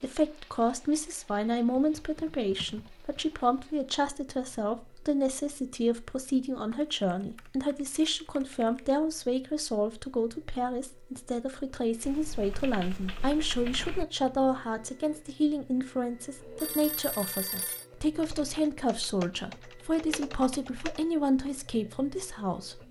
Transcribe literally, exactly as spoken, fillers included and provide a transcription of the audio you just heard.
The fact caused Missus Viner a moment's perturbation, but she promptly adjusted herself to the necessity of proceeding on her journey, and her decision confirmed Darrow's vague resolve to go to Paris instead of retracing his way to London. "I am sure we should not shut our hearts against the healing influences that nature offers us. Take off those handcuffs, soldier, for it is impossible for anyone to escape from this house."